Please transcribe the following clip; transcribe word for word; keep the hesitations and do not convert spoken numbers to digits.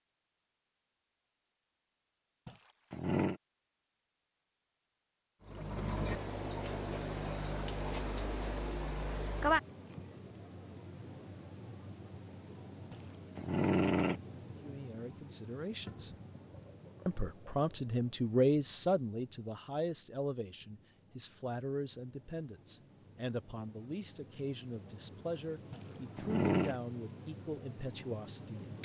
Các bạn temper prompted him to raise suddenly to the highest elevation his flatterers and dependents, and upon the least occasion of displeasure he threw them down with equal impetuosity